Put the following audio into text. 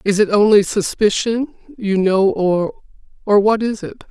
Is it only suspicion, or what is it?